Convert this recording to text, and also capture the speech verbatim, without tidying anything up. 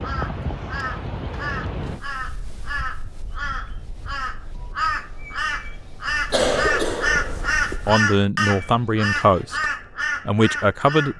on the Northumbrian coast, and which are covered